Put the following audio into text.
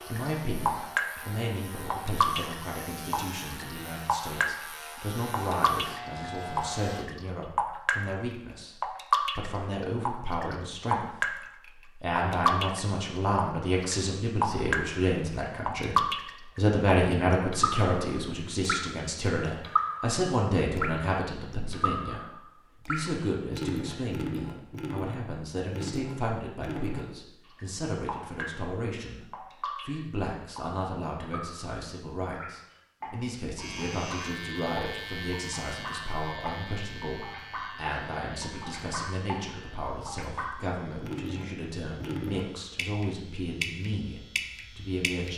In my opinion, the naming of the principal democratic institutions of the United States does not rise, as is often asserted in Europe, from their weakness, but from their overpowering strength. And I am not so much alarmed at the excess of liberty which reigns in that country, as at the very inadequate securities which exist against tyranny. I said one day to an inhabitant of Pennsylvania, "Be so good as to explain to me how it happens that in a state founded by Quakers and celebrated for its toleration, freed blacks are not allowed to exercise civil rights. In these cases, the advantages derived from the exercise of this power are unquestionable, and I am simply discussing the nature of the power itself. Government, which is usually termed mixed, has always appeared to me to be a mere